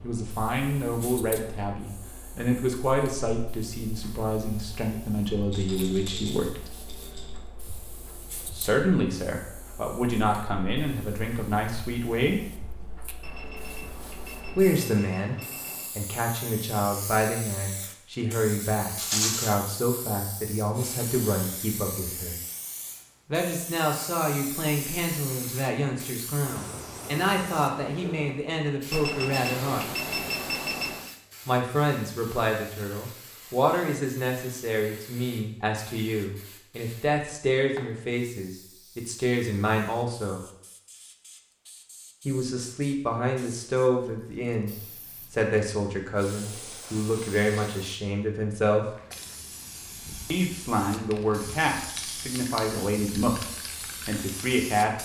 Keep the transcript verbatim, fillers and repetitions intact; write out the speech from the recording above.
It was a fine, noble red tabby, and it was quite a sight to see the surprising strength and agility with which he worked. "Certainly, sir. But would you not come in and have a drink of nice sweet whey?" "Where's the man?" And catching the child by the hand, she hurried back through the crowd so fast that he almost had to run to keep up with her. "Regis now saw you playing pantomime to that youngster's clown, and I thought that he made the end of the poker rather hard." "My friends," replied the turtle, "water is as necessary to me as to you, and if death stares in your faces, it stares in mine also." "He was asleep behind the stove at the inn," said thy soldier cousin, who looked very much ashamed of himself. In slang, the word cat signifies a lady's muff, and to free a cat